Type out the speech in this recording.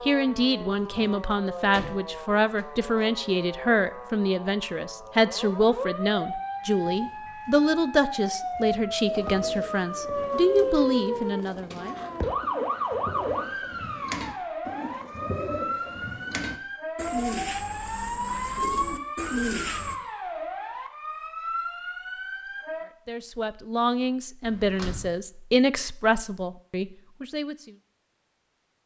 Here indeed one came upon the fact which forever differentiated her from the adventuress. Had Sir Wilfrid known, Julie? The little Duchess laid her cheek against her friend's. Do you believe in another life? There swept longings and bitternesses inexpressible, which they would soon